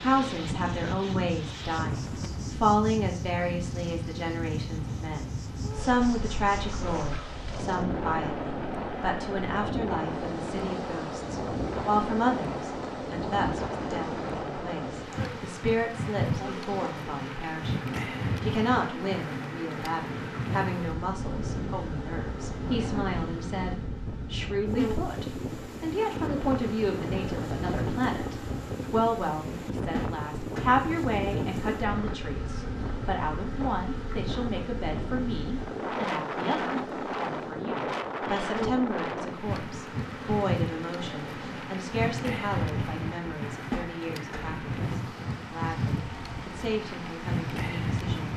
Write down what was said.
Houses have their own ways of dying, falling as variously as the generations of men, some with a tragic roar, some quietly, but to an afterlife in the city of ghosts, while from others, and thus was the death of the place, the spirit slips before the body perishes. He cannot win in a real battle, having no muscles, only nerves. He smiled and said, "Shrewdly put, and yet from the point of view of the native of another planet. Well, well," he said at last, "have your way and cut down the trees. But out of one they shall make a bed for me, and out of the other, one for you." By September it was a corpse, void of emotion, and scarcely hallowed by the memories of 30 years of happiness. Gladly, it saved him from coming to any decision.